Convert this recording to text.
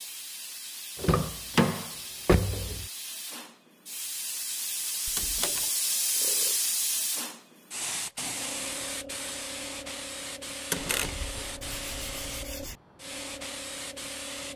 (no speech)